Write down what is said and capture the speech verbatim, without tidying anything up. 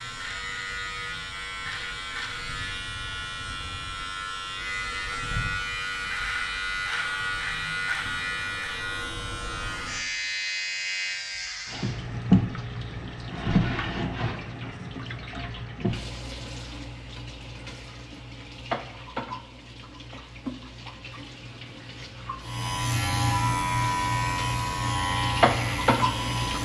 (no speech)